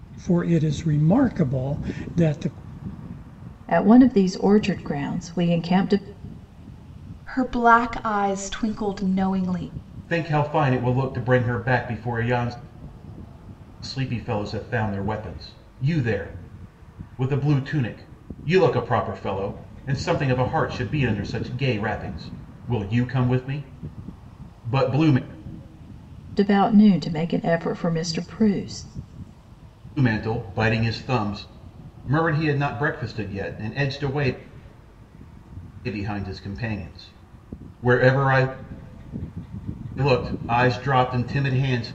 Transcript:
For it is remarkable that At one of these orchard grounds we encamped Her black eyes twinkled knowingly. Think how fine it will look to bring her back before yon sleepy fellows have found their weapons. You there, with a blue tunic, you look a proper fellow, and something of a heart should beat under such gay wrappings. Will you come with me? But Blue about noon to make an effort for Mr. Preuss. Blue Mantle, biting his thumbs, murmured he had not breakfasted yet, and edged away behind his companions. Wherever I looked, eyes dropped and timid hands